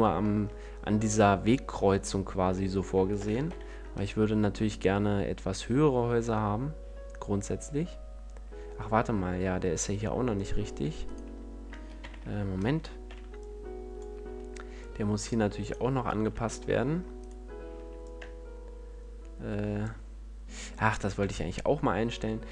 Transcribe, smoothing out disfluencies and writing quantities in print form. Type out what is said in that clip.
an dieser Wegkreuzung quasi so vorgesehen. Weil ich würde natürlich gerne etwas höhere Häuser haben, grundsätzlich. Ach, warte mal, ja, der ist ja hier auch noch nicht richtig. Moment. Der muss hier natürlich auch noch angepasst werden. Ach, das wollte ich eigentlich auch mal einstellen.